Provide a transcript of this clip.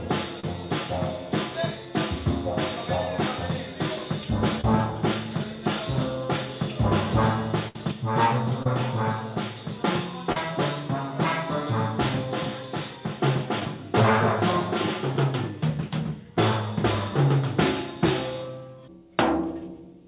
(no speech)